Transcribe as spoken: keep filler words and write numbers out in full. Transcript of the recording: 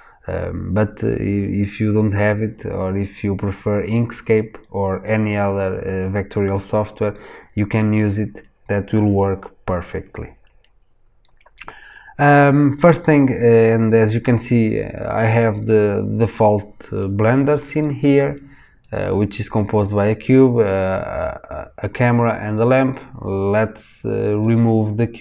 Um, but uh, if you don't have it, or if you prefer Inkscape or any other uh, vectorial software, you can use it. That will work perfectly. Um, first thing, uh, and as you can see, I have the default uh, Blender scene here, uh, which is composed by a cube, uh, a camera and a lamp. Let's uh, remove the cube.